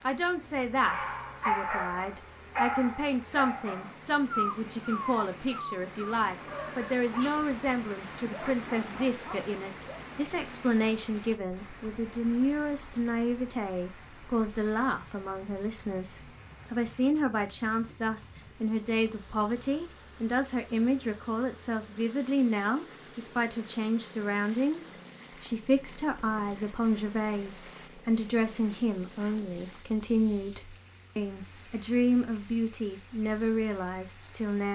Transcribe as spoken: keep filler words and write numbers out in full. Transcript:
"I don't say that," he replied. "I can paint something something which you can call a picture if you like, but there is no resemblance to the Princess Ziska in it." This explanation, given with the demurest naïveté, caused a laugh among her listeners. "Have I seen her by chance thus in her days of poverty, and does her image recall itself vividly now, despite her changed surroundings?" She fixed her eyes upon Gervase, and addressing him only, continued: "A dream of beauty never realized till now.